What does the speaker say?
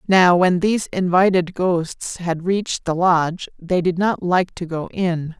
Now when these invited ghosts had reached the lodge, they did not like to go in,